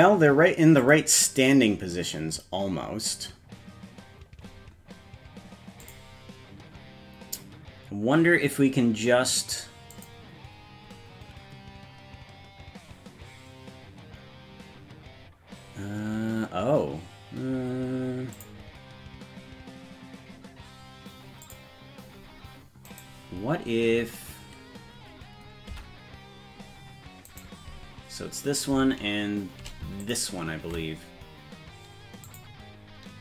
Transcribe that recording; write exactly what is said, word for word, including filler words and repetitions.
Well, they're right in the right standing positions, almost. I wonder if we can just... Uh, oh. Uh... What if... So it's this one and this one, I believe.